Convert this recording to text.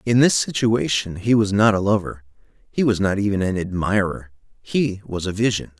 In this situation, he was not a lover. He was not even an admirer. He was a vision.